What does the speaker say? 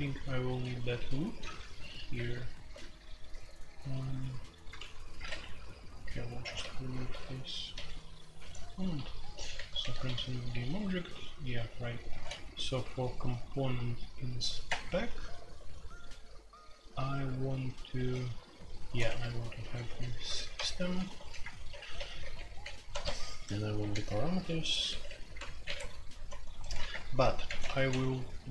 I think I will need that loop here. Okay, we'll just remove this. Sometimes in the game object. Yeah, right. So for component inspec, I want to have this system, and I want the parameters, but I will